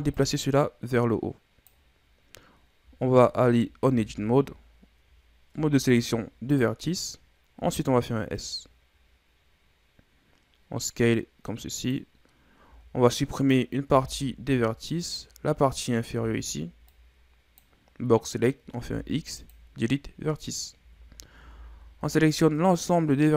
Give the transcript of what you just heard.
déplacer celui-là vers le haut. On va aller on Edit Mode, mode de sélection de vertice. Ensuite, on va faire un S. On scale comme ceci. On va supprimer une partie des vertices, la partie inférieure ici. Box Select, on fait un X, Delete Vertice. On sélectionne l'ensemble des vertices